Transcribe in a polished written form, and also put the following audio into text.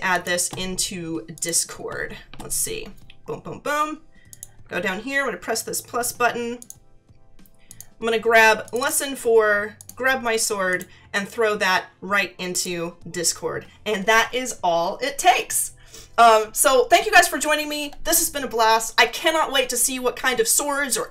add this into Discord. Let's see. Boom, boom, boom. Go down here. I'm going to press this plus button. I'm going to grab lesson 4, grab my sword, and throw that right into Discord. And that is all it takes. So thank you guys for joining me. This has been a blast. I cannot wait to see what kind of swords or